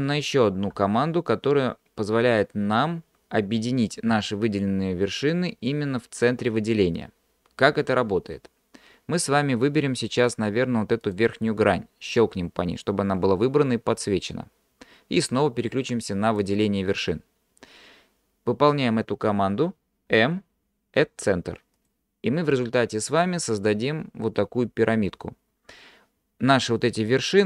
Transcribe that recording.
на еще одну команду, которая позволяет нам объединить наши выделенные вершины именно в центре выделения. Как это работает? Мы с вами выберем сейчас, наверное, вот эту верхнюю грань, щелкнем по ней, чтобы она была выбрана и подсвечена. И снова переключимся на выделение вершин. Выполняем эту команду M, Add Center. И мы в результате с вами создадим вот такую пирамидку. Наши вот эти вершины